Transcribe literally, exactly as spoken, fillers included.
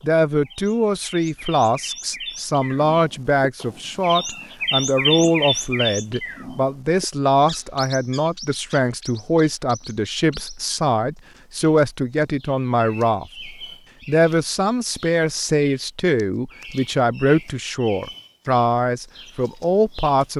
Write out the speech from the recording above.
There were two or three flasks, some large bags of shot, and a roll of lead, but this last I had not the strength to hoist up to the ship's side so as to get it on my raft. There were some spare sails too, which I brought to shore. Prize from all parts of